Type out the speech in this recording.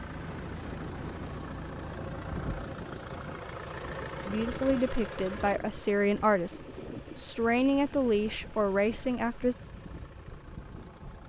Beautifully depicted by Assyrian artists, straining at the leash or racing after